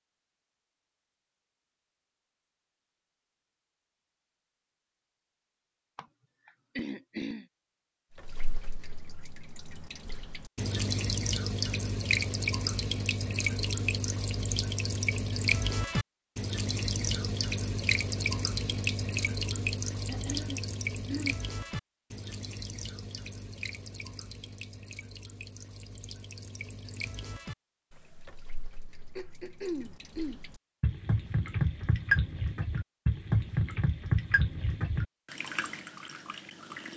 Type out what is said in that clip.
(no speech)